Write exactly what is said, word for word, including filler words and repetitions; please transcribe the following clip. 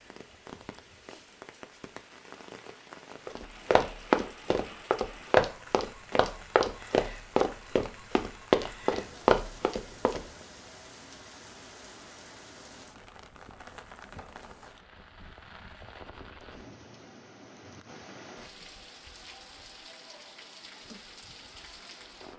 (no speech)